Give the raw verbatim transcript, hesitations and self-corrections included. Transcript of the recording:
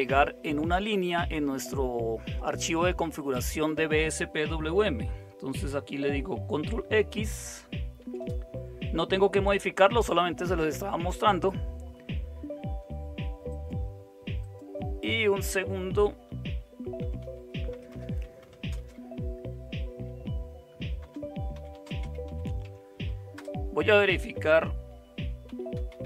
Llegar en una línea en nuestro archivo de configuración de B S P W M. Entonces aquí le digo control X. No tengo que modificarlo, solamente se los estaba mostrando. Y un segundo. Voy a verificar